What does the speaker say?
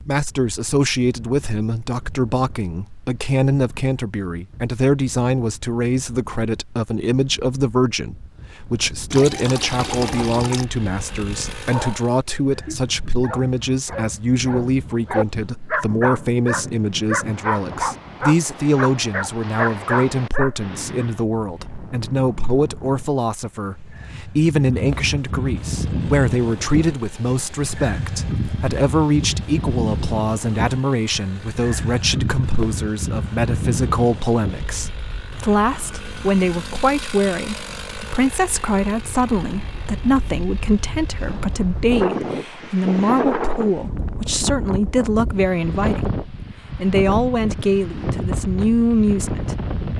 Masters associated with him Dr. Bocking, a canon of Canterbury, and their design was to raise the credit of an image of the Virgin, which stood in a chapel belonging to Masters, and to draw to it such pilgrimages as usually frequented the more famous images and relics. These theologians were now of great importance in the world, and no poet or philosopher, even in ancient Greece, where they were treated with most respect, had ever reached equal applause and admiration with those wretched composers of metaphysical polemics. At last, when they were quite weary, the princess cried out suddenly that nothing would content her but to bathe in the marble pool, which certainly did look very inviting, and they all went gaily to this new amusement.